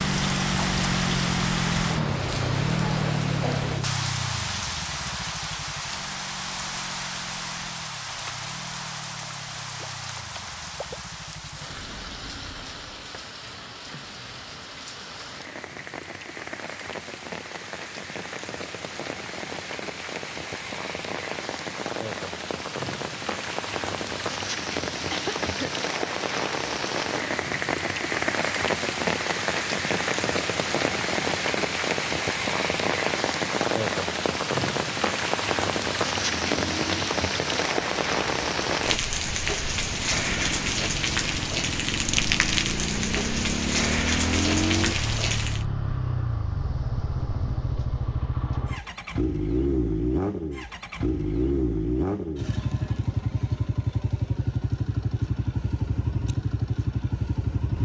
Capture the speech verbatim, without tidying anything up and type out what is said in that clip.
(no speech)